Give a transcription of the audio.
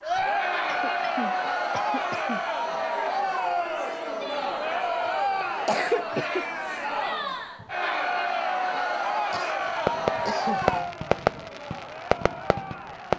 (no speech)